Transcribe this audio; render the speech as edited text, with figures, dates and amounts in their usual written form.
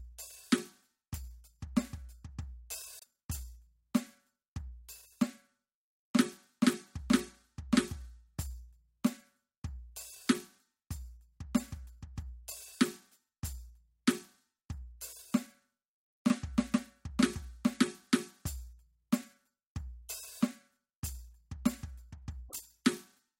(no speech)